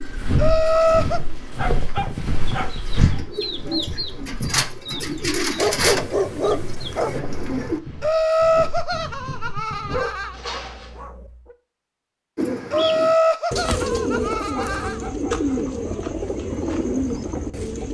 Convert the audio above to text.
(no speech)